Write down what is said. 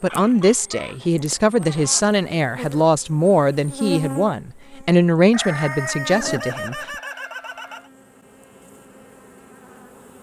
But on this day, he had discovered that his son and heir had lost more than he had won, and an arrangement had been suggested to him